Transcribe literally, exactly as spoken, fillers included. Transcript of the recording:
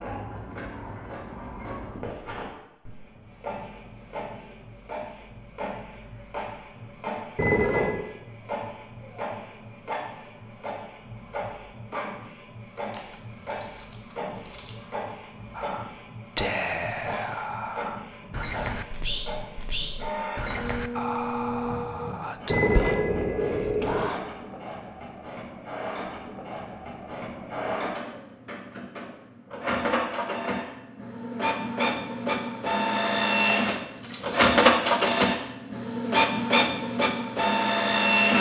(no speech)